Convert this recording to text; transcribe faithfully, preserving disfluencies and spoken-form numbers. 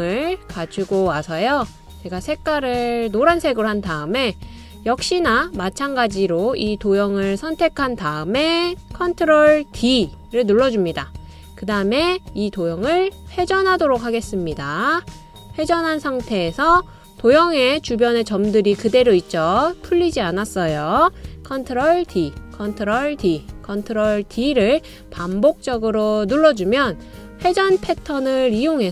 을 가지고 와서요. 제가 색깔을 노란색으로 한 다음에 역시나 마찬가지로 이 도형을 선택한 다음에 컨트롤 D를 눌러줍니다. 그 다음에 이 도형을 회전하도록 하겠습니다. 회전한 상태에서 도형의 주변의 점들이 그대로 있죠. 풀리지 않았어요. 컨트롤 D, 컨트롤 D, 컨트롤 D를 반복적으로 눌러주면 회전 패턴을 이용해서